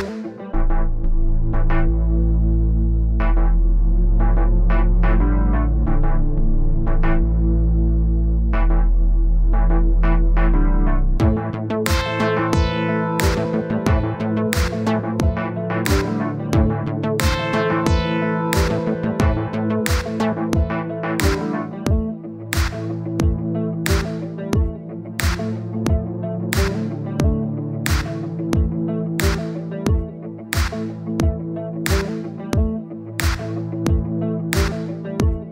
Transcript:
(no speech)